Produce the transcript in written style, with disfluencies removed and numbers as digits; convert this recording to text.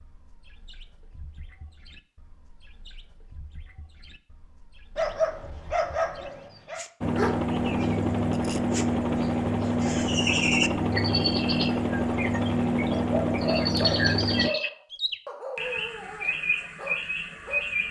(no speech)